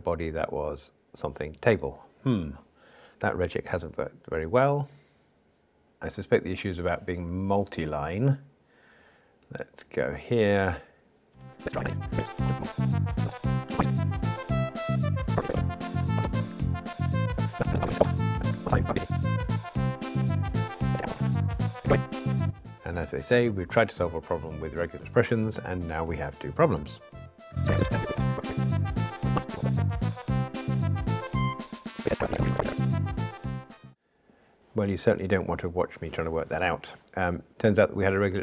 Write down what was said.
body that was something table. That regex hasn't worked very well. I suspect the issue is about being multi-line. Let's go here. Let's try it. And as they say, we've tried to solve a problem with regular expressions, and now we have two problems. Well, you certainly don't want to watch me trying to work that out. Turns out that we had a regular